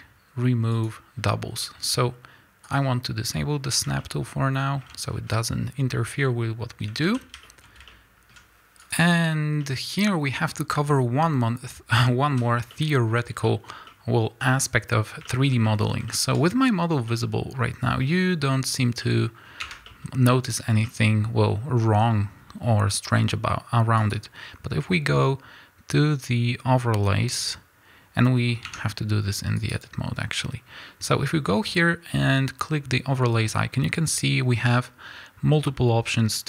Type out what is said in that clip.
remove doubles. So I want to disable the snap tool for now, so it doesn't interfere with what we do. And here we have to cover one more theoretical aspect of 3D modeling. So with my model visible right now, you don't seem to notice anything wrong or strange around it. But if we go to the overlays, and we have to do this in the edit mode actually. So if we go here and click the overlays icon, you can see we have multiple options